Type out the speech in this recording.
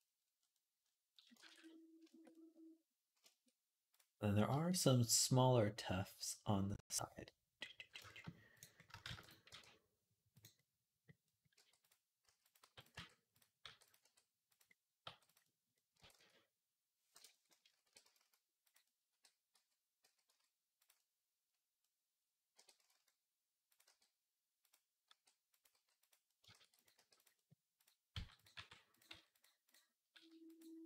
There are some smaller tufts on the side.